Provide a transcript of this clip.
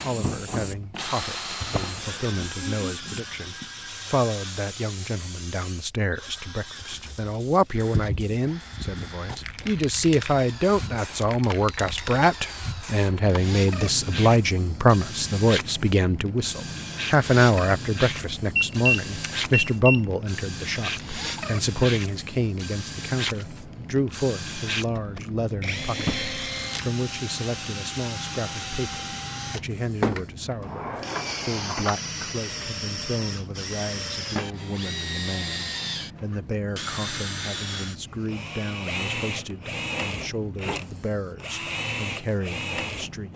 Oliver, having profit in fulfillment of Noah's prediction, followed that young gentleman down the stairs to breakfast. "Then I'll whop you when I get in," said the voice. "You just see if I don't, that's all, my workhouse brat." And having made this obliging promise, the voice began to whistle. Half an hour after breakfast next morning, Mr. Bumble entered the shop, and supporting his cane against the counter, drew forth his large leathern pocket-book, from which he selected a small scrap of paper, which he handed over to Sourberry. His black cloak had been thrown over the rags of the old woman and the man, and the bare coffin, having been screwed down, was hoisted on the shoulders of the bearers and carried down the street.